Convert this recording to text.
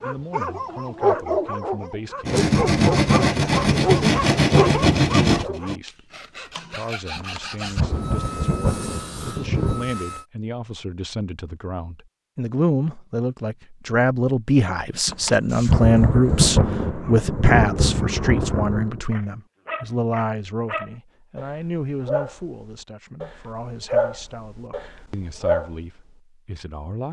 In the morning, Colonel Capital came from the base camp to the east. Tarzan was standing some distance away. The ship landed, and the officer descended to the ground. In the gloom, they looked like drab little beehives set in unplanned groups, with paths for streets wandering between them. His little eyes roved me, and I knew he was no fool, this Dutchman, for all his heavy, stolid look. Taking a sigh of relief, is it our lot?